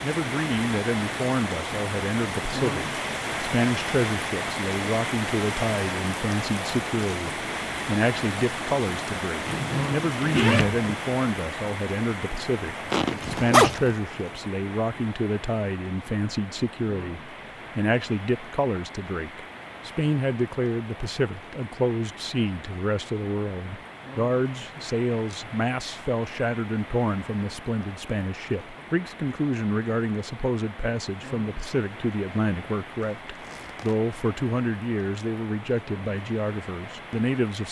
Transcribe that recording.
never dreaming that any foreign vessel had entered the Pacific. Spanish treasure ships lay rocking to the tide in fancied security, and actually dipped colors to break. Never dreaming that any foreign vessel had entered the Pacific. Spanish treasure ships lay rocking to the tide in fancied security, and actually dipped colors to break. Spain had declared the Pacific a closed sea to the rest of the world. Guards, sails, masts fell shattered and torn from the splendid Spanish ship. Drake's conclusion regarding the supposed passage from the Pacific to the Atlantic were correct, though for 200 years they were rejected by geographers. The natives of